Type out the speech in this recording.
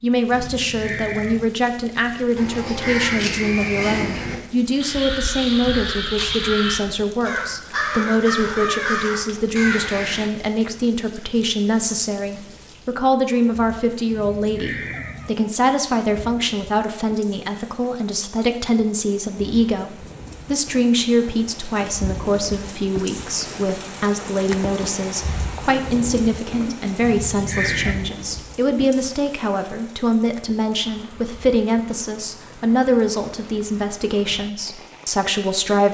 You may rest assured that when you reject an accurate interpretation of a dream of your own, you do so with the same motives with which the dream censor works, the motives with which it produces the dream distortion and makes the interpretation necessary. Recall the dream of our 50-year-old lady. They can satisfy their function without offending the ethical and aesthetic tendencies of the ego. This dream she repeats twice in the course of a few weeks, with, as the lady notices, quite insignificant and very senseless changes. It would be a mistake, however, to omit to mention, with fitting emphasis, another result of these investigations: sexual striving.